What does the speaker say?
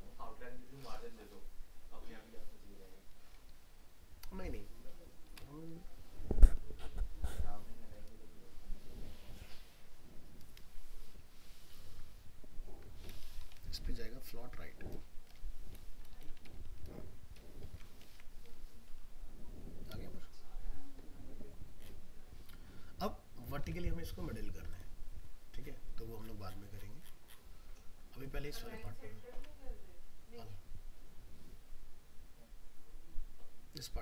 नहीं इस पे जाएगा फ्लॉट राइट, आगे पर। अब वर्टिकली हमें इसको मॉडल करना है, ठीक है, तो वो हम लोग बाद में करेंगे, अभी पहले इस वाले पार्ट में, इस पार्ट